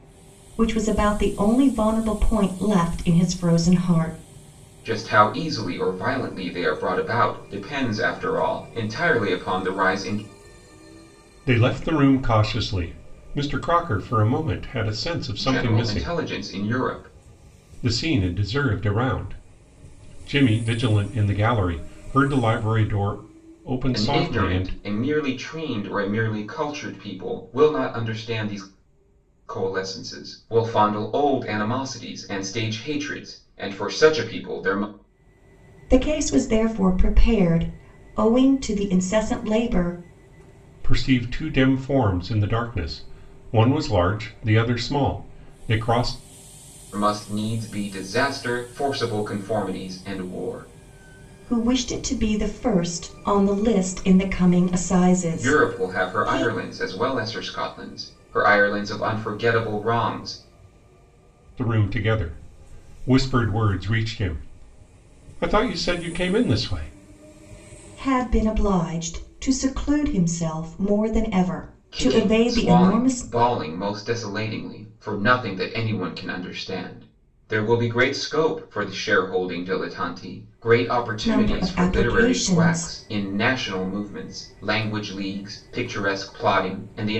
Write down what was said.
which was about the only vulnerable point left in his frozen heart. Just how easily or violently they are brought about depends, after all, entirely upon the rise in... They left the room cautiously. Mr. Crocker for a moment had a sense of something missing. Intelligence in Europe. The scene had deserved a round. Jimmy, vigilant in the gallery, heard the library door open softly and merely trained or a merely cultured people will not understand these coalescences, will fondle old animosities and stage hatreds, and for such a people The case was therefore prepared, owing to the incessant labor. Perceived two dim forms in the darkness. One was large, the other small. They crossed. There must needs be disaster, forcible conformities, and war. Who wished it to be the first on the list in the coming assizes. Europe will have her Irelands as well as her Scotlands, her Irelands of unforgettable wrongs. The room together. Whispered words reached him. I thought you said you came in this way. Had been obliged to seclude himself more than ever, to evade the enormous... bawling most desolatingly, for nothing that anyone can understand. There will be great scope for the shareholding dilettanti, great opportunities for literary quacks in national movements, language leagues, picturesque plotting, and the